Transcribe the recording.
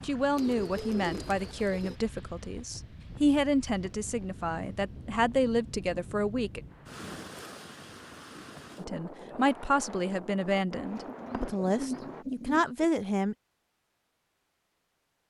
She well knew what he meant by the curing of difficulties. He had intended to signify that had they lived together for a week, might possibly have been abandoned. But the list, you cannot visit him